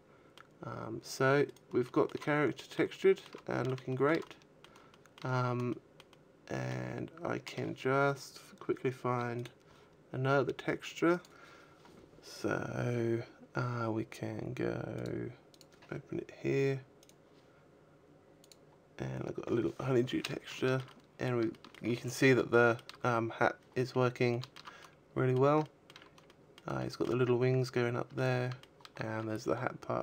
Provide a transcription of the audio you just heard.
So we've got the character textured and looking great. And I can just quickly find another texture. So we can go open it here, and I've got a little honeydew texture, and you can see that the hat is working really well. It's got the little wings going up there, and there's the hat part